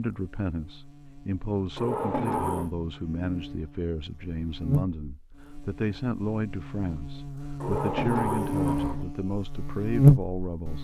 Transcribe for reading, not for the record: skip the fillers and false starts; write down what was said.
repentance imposed so completely on those who managed the affairs of James in London that they sent Lloyd to France with the cheering intelligence that the most depraved of all rebels